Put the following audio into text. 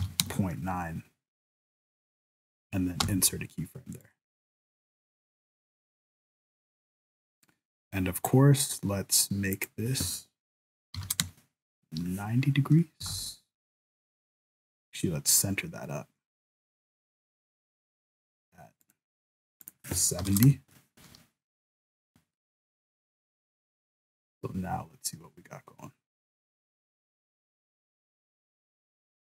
0.9 and then insert a keyframe there. And of course, let's make this 90 degrees. Actually, let's center that up at 70. So now let's see what we got going.